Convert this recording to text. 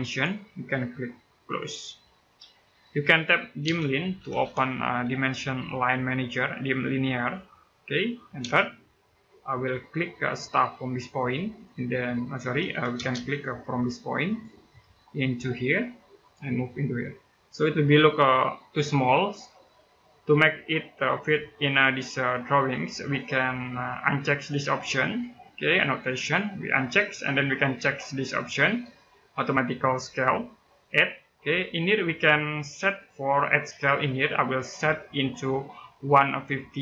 you can click close. You can tap Dimlin to open Dimension Line Manager, Dim Linear. Okay, and third, I will click start from this point, and then we can click from this point into here and move into here. So it will be look too small. To make it fit in these drawings, we can uncheck this option. Okay, annotation, we uncheck, and then we can check this option, automatical scale, add. Okay, in here we can set for add scale. In here I will set into 150